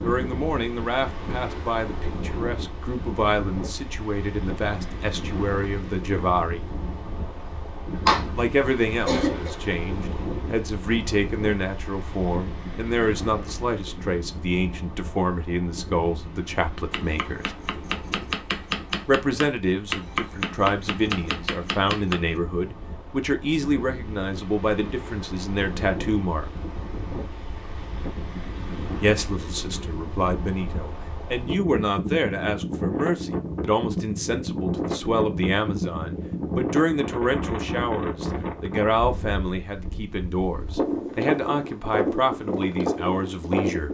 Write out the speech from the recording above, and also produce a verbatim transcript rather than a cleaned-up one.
During the morning, the raft passed by the picturesque group of islands situated in the vast estuary of the Javari. Like everything else that has changed, heads have retaken their natural form, and there is not the slightest trace of the ancient deformity in the skulls of the chaplet makers. Representatives of different tribes of Indians are found in the neighborhood, which are easily recognizable by the differences in their tattoo mark. "Yes, little sister," replied Benito, "and you were not there to ask for mercy, but almost insensible to the swell of the Amazon, but during the torrential showers, the Garral family had to keep indoors. They had to occupy profitably these hours of leisure